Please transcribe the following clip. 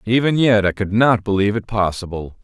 Even yet I could not believe it possible.